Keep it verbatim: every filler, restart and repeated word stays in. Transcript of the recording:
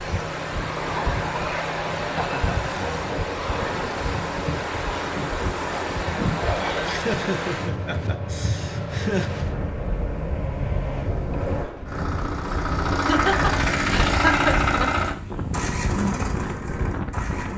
(no speech)